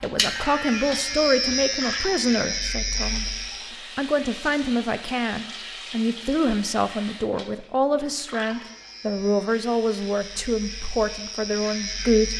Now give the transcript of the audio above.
"It was a cock and bull story to make him a prisoner," said Tom. "I'm going to find him if I can." And he threw himself on the door with all of his strength. The rovers always were too important for their own good.